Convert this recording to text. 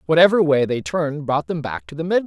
Whatever way they turned brought them back to the